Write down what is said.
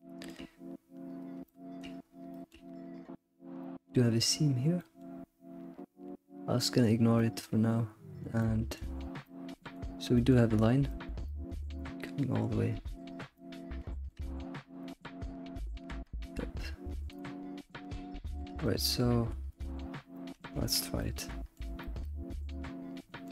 Do you have a seam here? I was gonna ignore it for now, and so we do have a line coming all the way up. Right, so let's try it.